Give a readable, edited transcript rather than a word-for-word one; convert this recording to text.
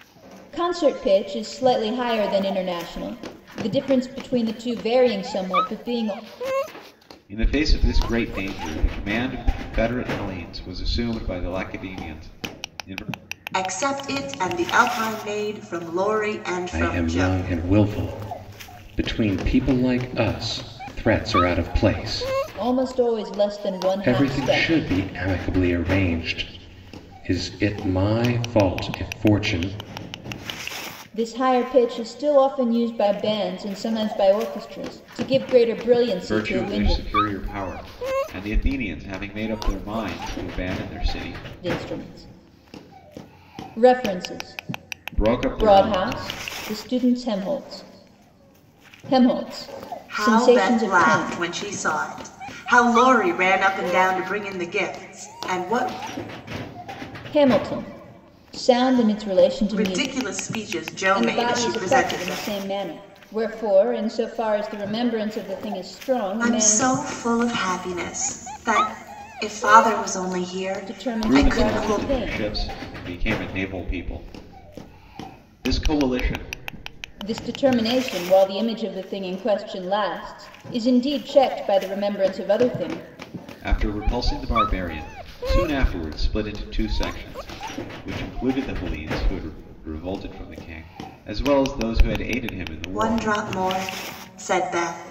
Concert pitch is slightly higher than international, the difference between the two varying somewhat but being... In the face of this great danger, the command of the Confederate Hellenes was assumed by the Lacedaemonians. Accept it and the Alpine maid from Lori and from I am Joe. Young and willful. Between people like us, threats are out of place. Almost always less than one half Everything step. Should be amicably arranged. Is it my fault if fortune... This higher pitch is still often used by bands and sometimes by orchestras to give greater brilliancy to a window. Superior power, and the Athenians, having made up their minds to abandon their city. Instruments. References. Broadhouse, The Student's Helmholtz. Helmholtz. How Beth laughed when she saw it. How Laurie ran up and down to bring in the gifts. And what... Hamilton. Sound and its relation to ridiculous speeches Joe made as she presented them. In the same manner. Wherefore, insofar as the remembrance of the thing is strong, I'm so full of happiness that if Father was only here, I couldn't hold ships and became a naval people. This coalition. This determination, while the image of the thing in question lasts, is indeed checked by the remembrance of other things. After repulsing the barbarian, soon afterwards split into two sections, which included the Hellenes who had revolted from the king, as well as those who had aided him in the war. One drop more, said Beth,